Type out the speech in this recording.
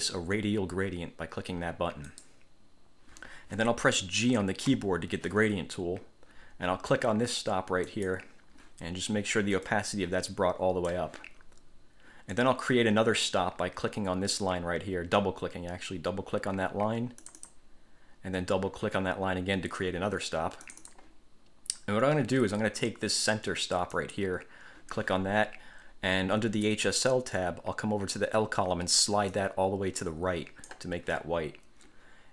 a radial gradient by clicking that button. And then I'll press G on the keyboard to get the gradient tool, and I'll click on this stop right here and just make sure the opacity of that's brought all the way up. And then I'll create another stop by clicking on this line right here, double-clicking actually, double-click on that line, and then double-click on that line again to create another stop. And what I'm going to do is I'm going to take this center stop right here, click on that, and under the HSL tab, I'll come over to the L column and slide that all the way to the right to make that white.